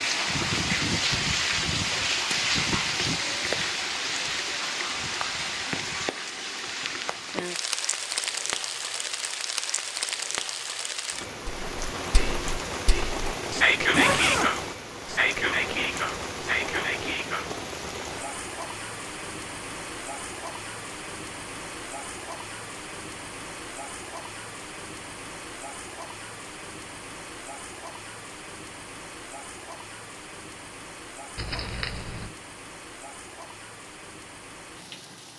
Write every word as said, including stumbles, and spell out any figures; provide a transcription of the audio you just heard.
(no speech)